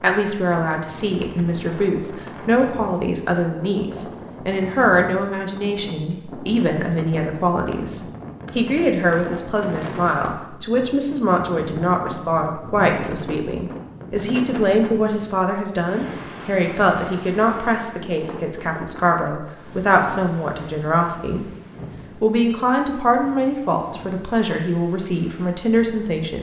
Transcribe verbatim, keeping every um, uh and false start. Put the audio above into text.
At least we are allowed to see in Mister Booth no qualities other than these, and in her no imagination even of any other qualities. He greeted her with his pleasantest smile, to which Missus Mountjoy did not respond quite so sweetly. Is he to blame for what his father has done? Harry felt that he could not press the case against Captain Scarborough without somewhat of generosity. Will be inclined to pardon him any faults for the pleasure he will receive from a tender sensation